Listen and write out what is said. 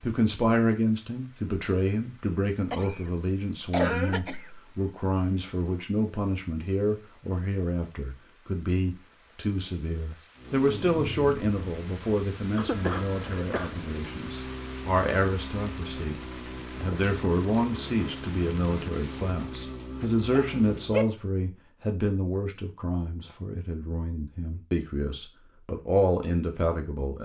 who conspire against him, to betray him, to break an oath of allegiance sworn to him, were crimes for which no punishment here or hereafter could be too severe. There was still a short interval before the commencement of military operations. Our aristocracy had therefore long ceased to be a military class. The desertion at Salisbury had been the worst of crimes, for it had ruined him, Decrius, but all indefatigable